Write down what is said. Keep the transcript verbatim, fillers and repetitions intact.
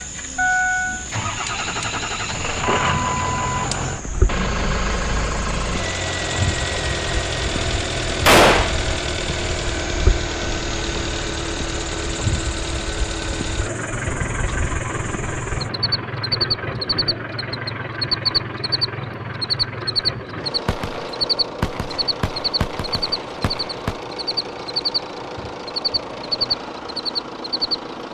(no speech)